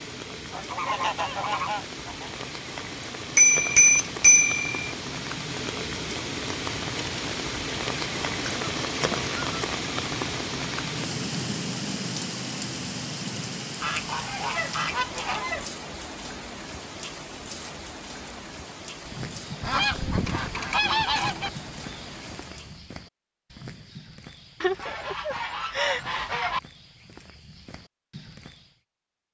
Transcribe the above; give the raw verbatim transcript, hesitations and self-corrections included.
(no speech)